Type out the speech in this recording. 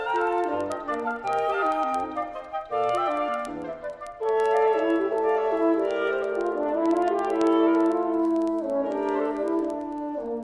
(no speech)